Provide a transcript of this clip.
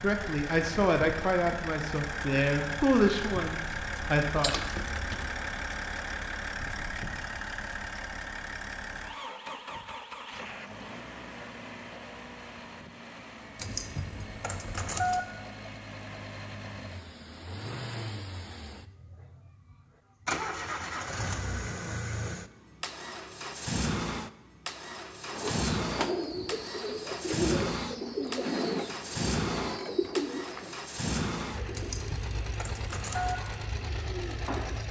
correctly. I saw it. I cried out to myself, there, foolish one, I thought.